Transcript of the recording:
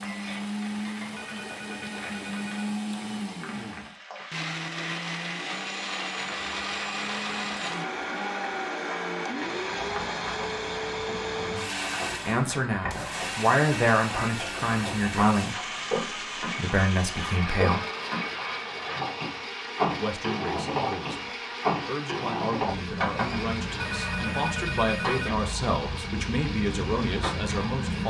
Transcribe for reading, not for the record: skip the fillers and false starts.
Answer now. Why are there unpunished crimes in your dwelling? The Baroness became pale. Western race and race, urged by our belief in our unrighteousness, and fostered by a faith in ourselves, which may be as erroneous as our most